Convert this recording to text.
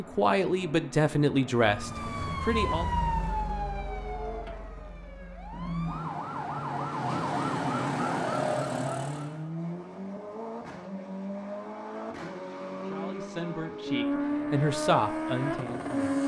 quietly but definitely dressed. Pretty awesome. Sunburnt cheek and her soft, untanned hair.